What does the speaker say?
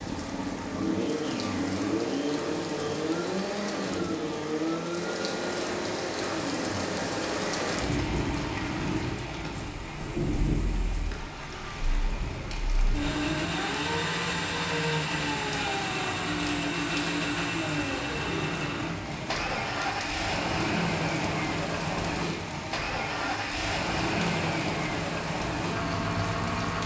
(no speech)